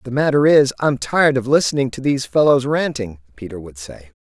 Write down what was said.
"The matter is, I'm tired of listening to these fellows ranting," Peter would say.